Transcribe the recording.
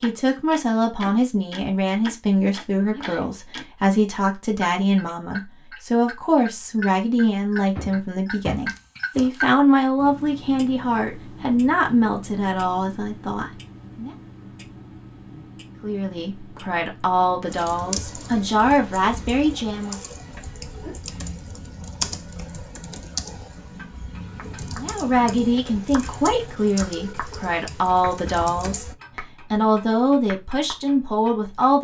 He took Marcella upon his knee and ran his fingers through her curls as he talked to Daddy and Mama, so of course Raggedy Ann liked him from the beginning. They found my lovely candy heart had not melted at all as I thought. Clearly, cried all the dolls. A jar of raspberry jam was... Now Raggedy can think quite clearly, cried all the dolls. And although they pushed and pulled with all